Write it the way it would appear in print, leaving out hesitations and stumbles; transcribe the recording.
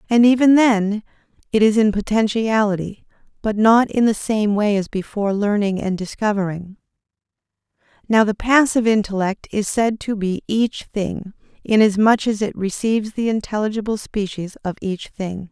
And even then, it is in potentiality, but not in the same way as before learning and discovering. Now the passive intellect is said to be each thing, inasmuch as it receives the intelligible species of each thing.